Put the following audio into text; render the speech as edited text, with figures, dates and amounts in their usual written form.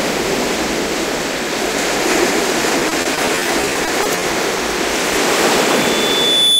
(no speech)